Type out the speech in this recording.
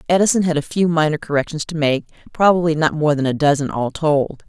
Edison had a few minor corrections to make, probably not more than a dozen all told.